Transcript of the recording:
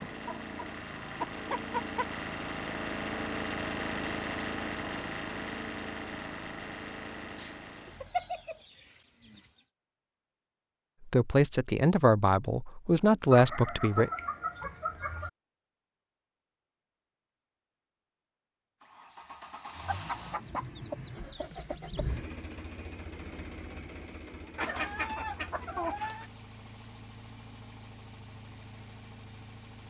Though placed at the end of our Bible, was not the last book to be written.